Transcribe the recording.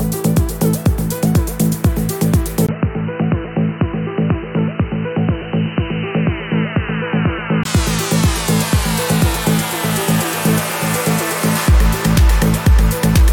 (no speech)